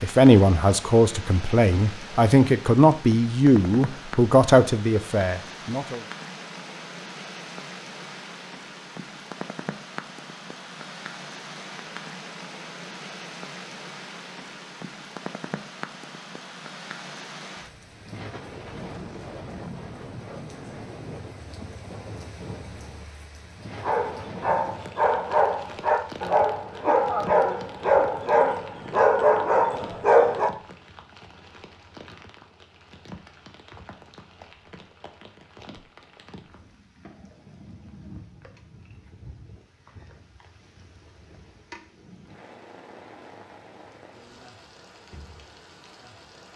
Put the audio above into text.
If anyone has cause to complain, I think it could not be you who got out of the affair. Not all.